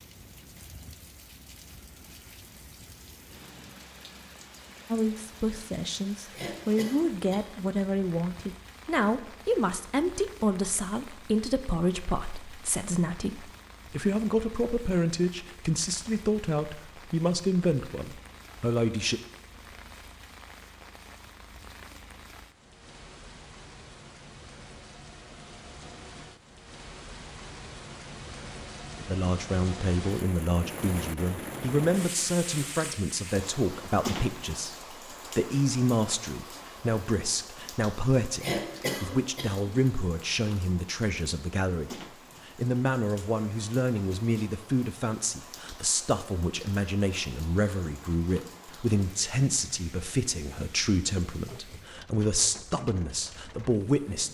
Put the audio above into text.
His possessions where he would get whatever he wanted. "Now you must empty all the salt into the porridge pot," said Snati. "If you haven't got a proper parentage, consistently thought out, you must invent one, her ladyship." The large round table in the large dingy room, he remembered certain fragments of their talk about the pictures. The easy mastery, now brisk, now poetic, with which Dalrymple had shown him the treasures of the gallery, in the manner of one whose learning was merely the food of fancy, the stuff on which imagination and reverie grew rich, with intensity befitting her true temperament, and with a stubbornness that bore witness